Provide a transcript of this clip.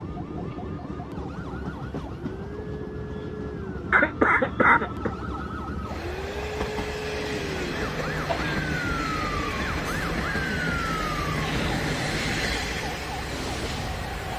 (no speech)